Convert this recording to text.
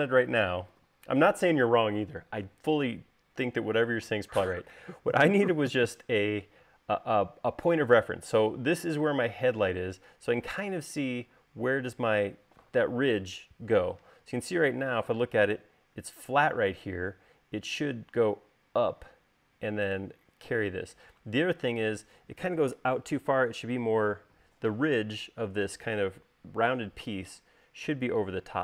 right now, I'm not saying you're wrong either. I fully think that whatever you're saying is probably right. What I needed was just a point of reference. So this is where my headlight is, so I can kind of see where does that ridge go. So you can see right now, if I look at it, it's flat right here. It should go up and then carry this. The other thing is it kind of goes out too far. It should be more, the ridge of this kind of rounded piece should be over the top.